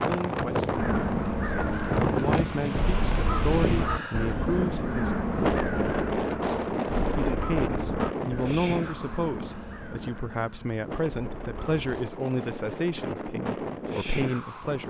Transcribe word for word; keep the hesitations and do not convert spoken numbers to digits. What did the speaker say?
plain question, he said. "A wise man speaks with authority when he approves his pleaded pains. You will no longer suppose, as you perhaps may at present, that pleasure is only the cessation of pain, or pain of pleasure.